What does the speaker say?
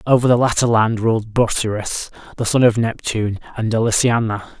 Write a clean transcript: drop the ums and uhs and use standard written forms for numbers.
Over the latter land ruled Butirus, the son of Neptune, and Delysianna.